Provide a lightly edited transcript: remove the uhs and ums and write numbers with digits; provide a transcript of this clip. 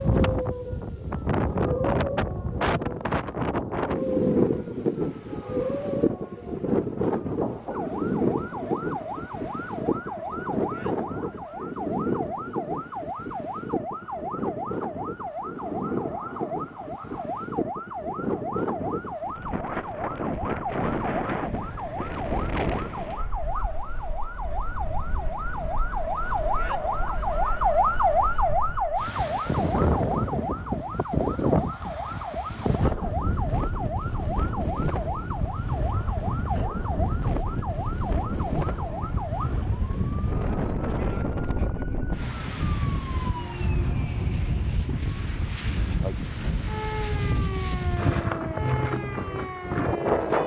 (no speech)